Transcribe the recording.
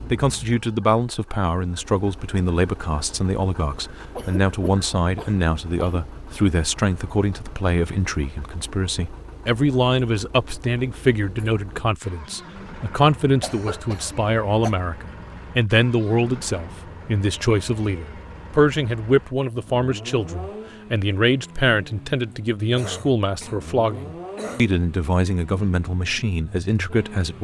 They constituted the balance of power in the struggles between the labor castes and the oligarchs, and now to one side and now to the other, through their strength according to the play of intrigue and conspiracy. Every line of his upstanding figure denoted confidence, a confidence that was to inspire all America, and then the world itself, in this choice of leader. Pershing had whipped one of the farmer's children, and the enraged parent intended to give the young schoolmaster a flogging. In devising a governmental machine as intricate as it